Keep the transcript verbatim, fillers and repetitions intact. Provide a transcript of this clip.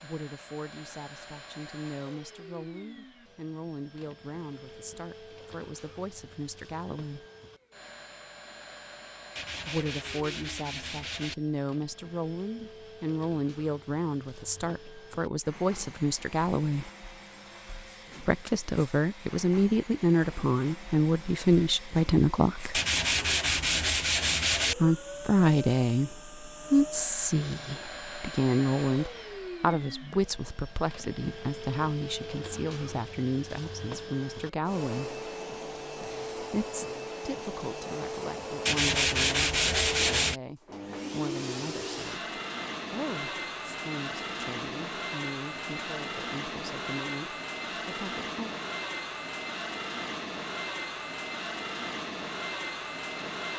Would it afford you satisfaction to know, Mister Roland?" And Roland wheeled round with a start, for it was the voice of Mister Galloway. "Would it afford you satisfaction to know, Mister Roland?" And Roland wheeled round with a start, for it was the voice of Mister Galloway. Breakfast over, it was immediately entered upon, and would be finished by ten o'clock. On Friday, let's see, began Roland, out of his wits with perplexity as to how he should conceal his afternoon's absence from Mister Galloway. "It's difficult to recollect what one does on one day more than another, sir." "Oh!" exclaimed Mister Channing, in the uncontrollable impulse of the moment. "I thought that oh